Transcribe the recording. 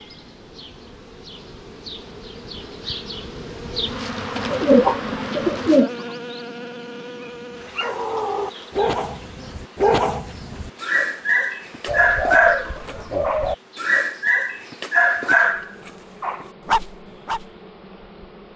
(no speech)